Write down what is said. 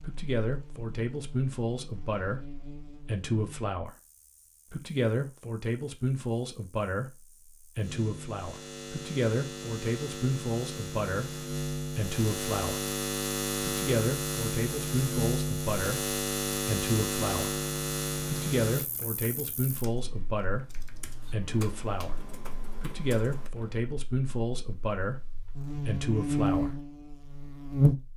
Cook together 4 tablespoonfuls of butter and 2 of flour. Cook together 4 tablespoonfuls of butter and 2 of flour. Cook together 4 tablespoonfuls of butter and 2 of flour. Cook together 4 tablespoonfuls of butter and 2 of flour. Cook together 4 tablespoonfuls of butter and 2 of flour. Cook together 4 tablespoonfuls of butter and 2 of flour.